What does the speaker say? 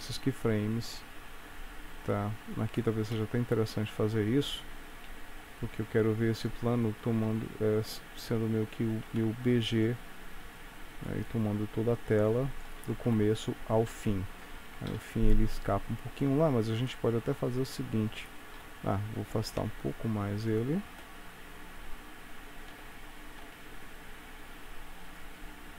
Esses keyframes, tá? Aqui talvez seja até interessante fazer isso, porque eu quero ver esse plano tomando, sendo meu BG, aí tomando toda a tela do começo ao fim. Aí, o fim ele escapa um pouquinho lá, mas a gente pode até fazer o seguinte. Vou afastar um pouco mais ele.